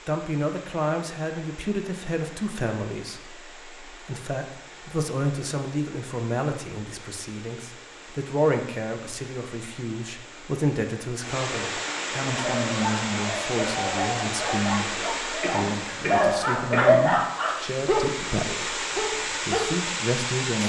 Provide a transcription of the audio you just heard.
Dumpy and other climbs had been the putative head of 2 families. In fact, it was owing to some legal informality in these proceedings that Roaring Camp, a city of refuge, was indebted to his company. How much fun are you using your force over here? It's been going to sleep in the morning, chair, take the back. Your feet rested on